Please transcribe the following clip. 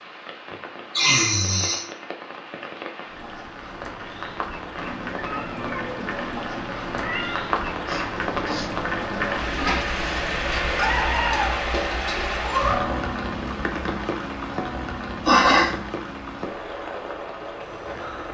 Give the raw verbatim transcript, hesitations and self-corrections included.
(no speech)